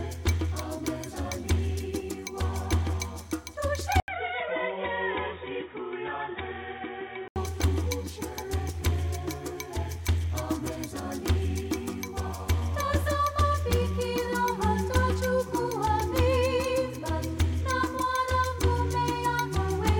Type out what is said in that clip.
(no speech)